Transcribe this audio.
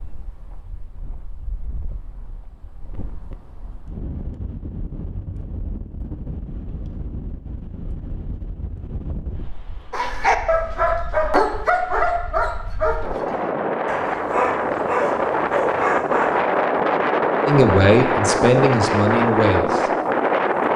Away and spending his money in ways.